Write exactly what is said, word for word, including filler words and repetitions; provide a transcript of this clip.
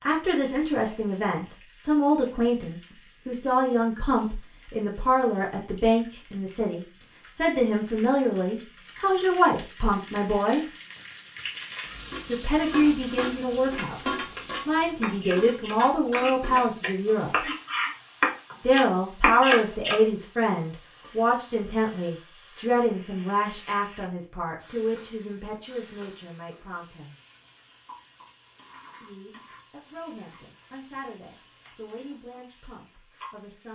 After this interesting event, some old acquaintance, who saw young Pump in the parlor at the bank in the city, said to him familiarly, "How's your wife, Pump, my boy? Your pedigree begins in a workhouse. Mine can be dated from all the royal palaces of Europe." Darrell, powerless to aid his friend, watched intently, dreading some rash act on his part to which his impetuous nature might prompt him. Read at Roehampton on Saturday, The Lady Blanche Pump, of a son